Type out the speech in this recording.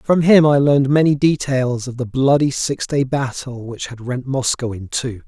From him I learned many details of the bloody 6-day battle which had rent Moscow in two.